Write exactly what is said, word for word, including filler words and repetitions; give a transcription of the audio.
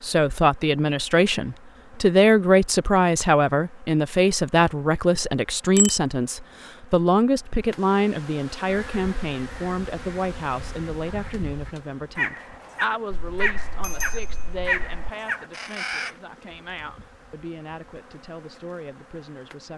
So thought the administration. To their great surprise, however, in the face of that reckless and extreme sentence, the longest picket line of the entire campaign formed at the White House in the late afternoon of November tenth. I was released on the sixth day and passed the dispensary as I came out. It would be inadequate to tell the story of the prisoner's reception.